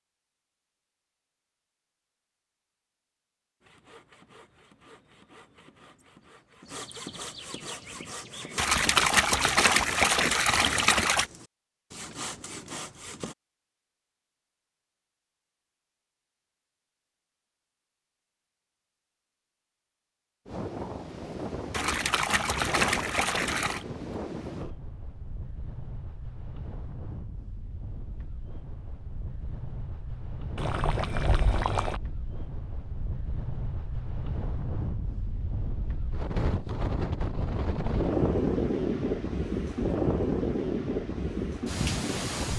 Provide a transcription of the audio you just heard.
(no speech)